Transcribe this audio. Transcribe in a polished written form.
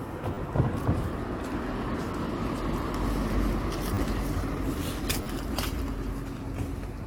(no speech)